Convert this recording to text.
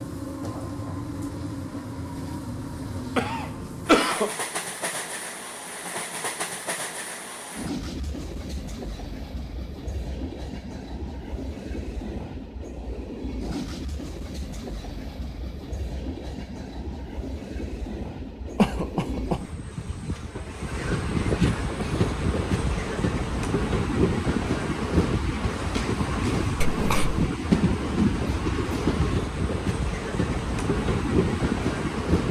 (no speech)